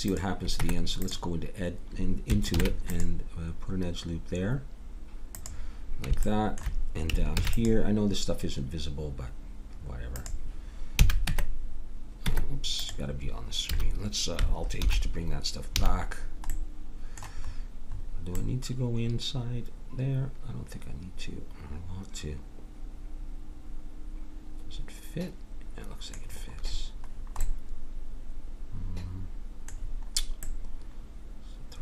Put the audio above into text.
see what happens to the end. So let's go into into it and put an edge loop there, like that. And down here, I know this stuff isn't visible, but whatever. Oops, got to be on the screen. Let's Alt-H to bring that stuff back. Do I need to go inside there? I don't think I need to. I want to. Does it fit? It looks like it fits.